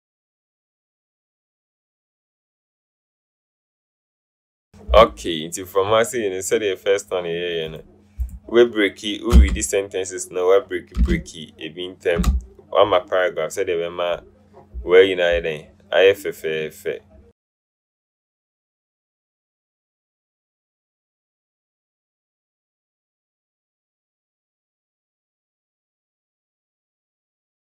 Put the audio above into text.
Okay, into from us you said the first one here, we breaky, we read these sentences now, we breaky, a being term, one my paragraph said they were well united, IFFF.